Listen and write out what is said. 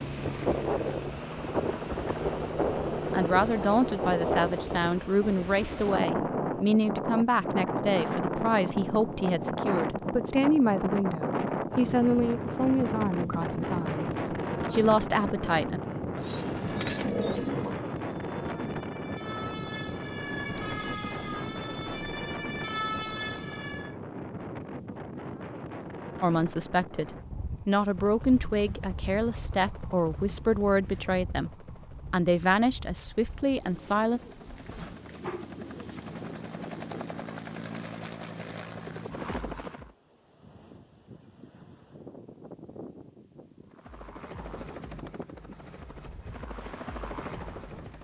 And rather daunted by the savage sound, Reuben raced away, meaning to come back next day for the prize he hoped he had secured. But standing by the window, he suddenly flung his arm across his eyes. She lost appetite Ormond suspected. Not a broken twig, a careless step, or a whispered word betrayed them, and they vanished as swiftly and silently